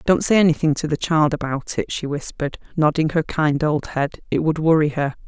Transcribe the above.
"Don't say anything to the child about it," she whispered, nodding her kind old head. "It would worry her."